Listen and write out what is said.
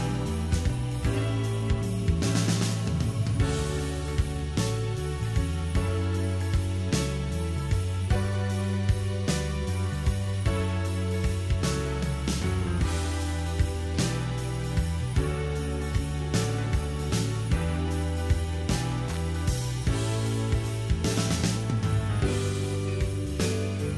(no speech)